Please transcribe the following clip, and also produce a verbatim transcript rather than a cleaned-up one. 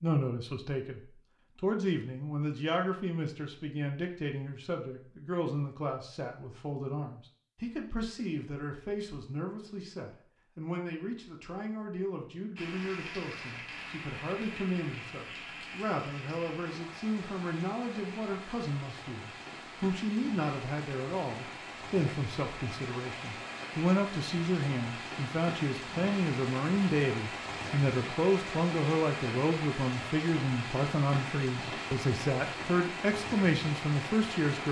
No notice was taken. Towards evening, when the geography mistress began dictating her subject, the girls in the class sat with folded arms. He could perceive that her face was nervously set, and when they reached the trying ordeal of Jude giving her to Philistine, she could hardly command herself. Rather, however, as it seemed from her knowledge of what her cousin must feel, whom she need not have had there at all, than from self-consideration. He went up to seize her hand, and found she was plainly as a marine deity, and that her clothes clung to her like the robes upon the figures in the Parthenon frieze. As they sat, heard exclamations from the first year's girls.